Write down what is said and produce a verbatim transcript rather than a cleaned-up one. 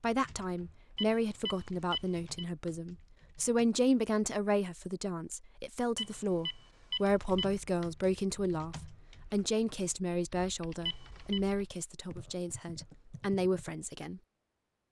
By that time, Mary had forgotten about the note in her bosom, so when Jane began to array her for the dance, it fell to the floor, whereupon both girls broke into a laugh, and Jane kissed Mary's bare shoulder, and Mary kissed the top of Jane's head, and they were friends again.